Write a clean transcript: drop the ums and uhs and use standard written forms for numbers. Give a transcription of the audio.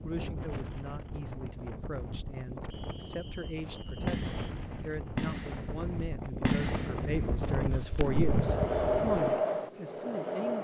Grushenka was not easily to be approached, and, except her aged protector, there had not been one man who could boast of her favors during those 4 years. Come on, Vic. As soon as anyone